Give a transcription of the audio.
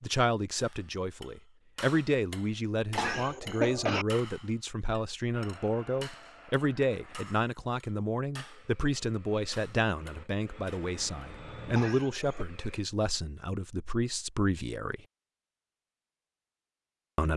The child accepted joyfully. Every day, Luigi led his flock to graze on the road that leads from Palestrina to Borgo. Every day, at 9 o'clock in the morning, the priest and the boy sat down on a bank by the wayside, and the little shepherd took his lesson out of the priest's breviary.